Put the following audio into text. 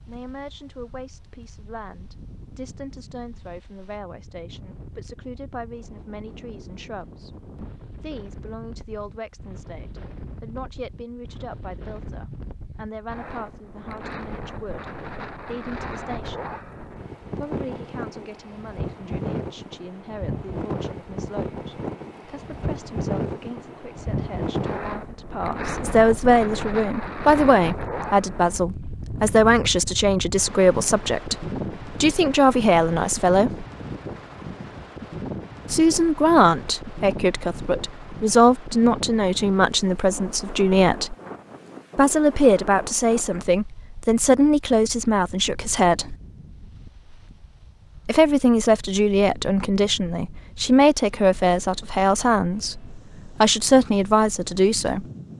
They emerged into a waste piece of land, distant a stone's throw from the railway station, but secluded by reason of many trees and shrubs. These, belonging to the old Wexton estate, had not yet been rooted up by the builder, and there ran a path through the heart of miniature wood, leading to the station. Probably he counts on getting the money from Juliet should she inherit the fortune of Miss Loach. Cuthbert pressed himself against the quickset hedge to allow them to pass, as there was very little room. "By the way," added Basil, as though anxious to change a disagreeable subject, "do you think Jarvey Hale a nice fellow?" "Susan Grant," echoed Cuthbert, resolved not to know too much in the presence of Juliet. Basil appeared about to say something, then suddenly closed his mouth and shook his head. If everything is left to Juliet unconditionally, she may take her affairs out of Hale's hands. I should certainly advise her to do so.